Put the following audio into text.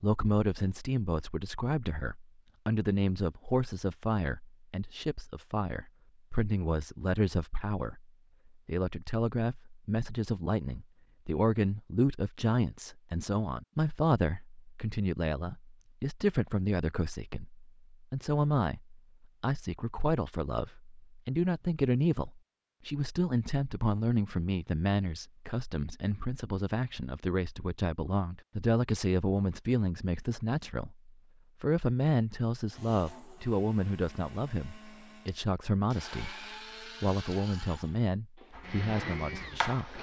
Locomotives and steamboats were described to her under the names of horses of fire and ships of fire. Printing was letters of power, the electric telegraph messages of lightning, the organ lute of giants, and so on. "My father," continued Layelah, "is different from the other Kosekin, and so am I. I seek requital for love, and do not think it an evil." She was still intent upon learning from me the manners, customs, and principles of action of the race to which I belonged. The delicacy of a woman's feelings makes this natural, for if a man tells his love to a woman who does not love him, it shocks her modesty, while if a woman tells a man, he has no modesty to shock.